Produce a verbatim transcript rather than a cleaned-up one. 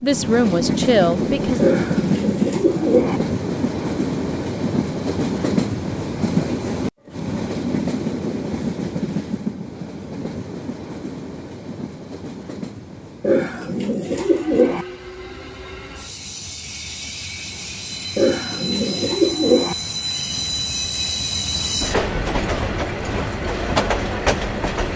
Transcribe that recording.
This room was chill because